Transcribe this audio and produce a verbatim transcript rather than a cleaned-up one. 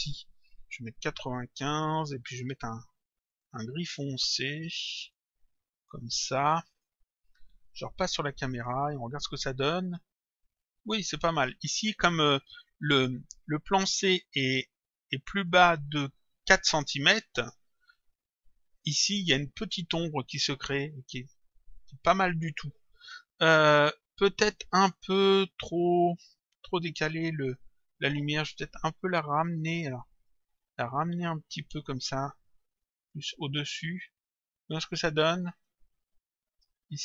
ici. Je vais mettre quatre-vingt-quinze et puis je vais mettre un, un gris foncé. Comme ça. Je repasse sur la caméra et on regarde ce que ça donne. Oui, c'est pas mal. Ici, comme euh, le, le plan C est, est plus bas de quatre centimètres, ici, il y a une petite ombre qui se crée, qui est, qui est pas mal du tout. Euh, peut-être un peu trop, trop décalé le, la lumière. Je vais peut-être un peu la ramener, alors, la ramener un petit peu comme ça, plus au-dessus. Voyons ce que ça donne.